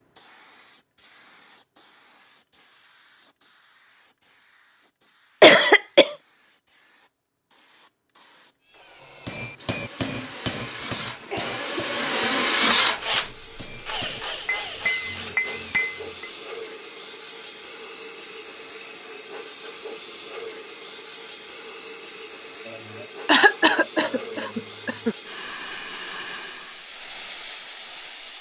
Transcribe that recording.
(no speech)